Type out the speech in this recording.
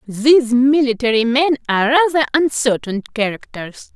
These military men are rather uncertain characters.